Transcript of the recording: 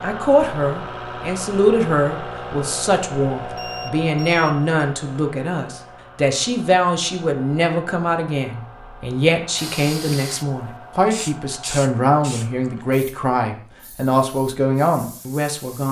I caught her and saluted her with such warmth, being now none to look at us, that she vowed she would never come out again, and yet she came the next morning. Pipekeepers turned round on hearing the great cry and asked what was going on. The rest were gone.